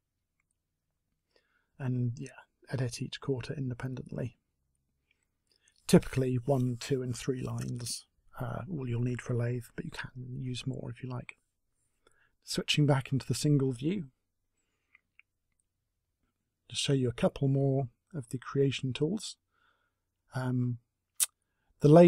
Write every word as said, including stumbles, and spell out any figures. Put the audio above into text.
and yeah, edit each quarter independently. Typically one, two and three lines uh, all you'll need for a lathe, but you can use more if you like. Switching back into the single view, to show you a couple more of the creation tools. Um, the lathe